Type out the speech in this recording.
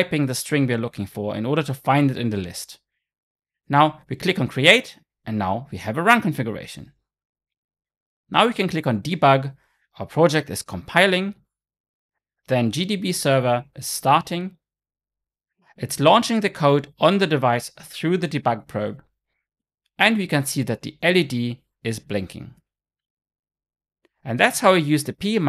typing the string we're looking for in order to find it in the list. Now we click on Create, and now we have a run configuration. Now we can click on Debug. Our project is compiling. Then GDB server is starting. It's launching the code on the device through the debug probe. And we can see that the LED is blinking. And that's how we use the PEMATLAB